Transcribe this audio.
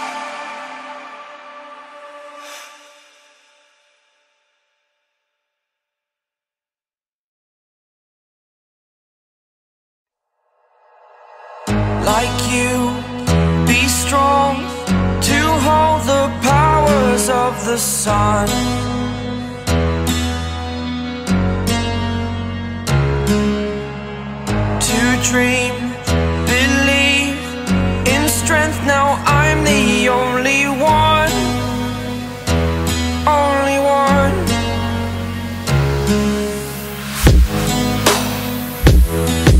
Like you, be strong to hold the powers of the sun. To dream, believe in strength. Now I'm the only one, only one.